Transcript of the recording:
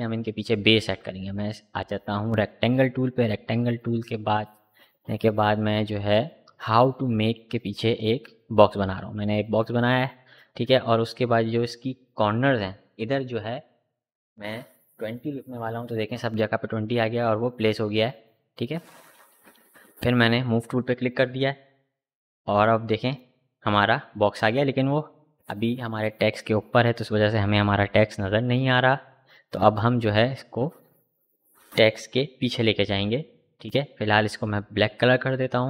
हम इनके पीछे बेस ऐड करेंगे। मैं आ जाता हूँ रेक्टेंगल टूल पे। रेक्टेंगल टूल के बाद मैं जो है हाउ टू मेक के पीछे एक बॉक्स बना रहा हूँ। मैंने एक बॉक्स बनाया है, ठीक है। और उसके बाद जो इसकी कॉर्नर्स हैं, इधर जो है मैं 20 लिखने वाला हूँ। तो देखें सब जगह पे 20 आ गया और वो प्लेस हो गया है, ठीक है। फिर मैंने मूव टूल पे क्लिक कर दिया है और अब देखें हमारा बॉक्स आ गया, लेकिन वो अभी हमारे टेक्स्ट के ऊपर है तो इस वजह से हमें हमारा टेक्स्ट नज़र नहीं आ रहा। तो अब हम जो है इसको टेक्स्ट के पीछे लेके जाएंगे, ठीक है। फ़िलहाल इसको मैं ब्लैक कलर कर देता हूँ।